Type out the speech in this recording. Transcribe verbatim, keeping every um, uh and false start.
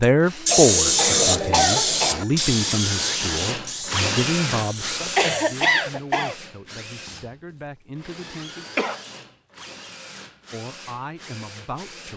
Therefore, he continued, leaping from his stool and giving Bob such a dig in the waistcoat that he staggered back into the tent, or I am about to